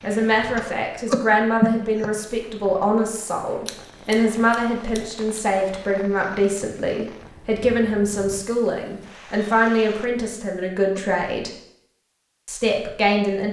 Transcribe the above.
As a matter of fact, his grandmother had been a respectable, honest soul, and his mother had pinched and saved to bring him up decently, had given him some schooling, and finally apprenticed him in a good trade. Stepp gained an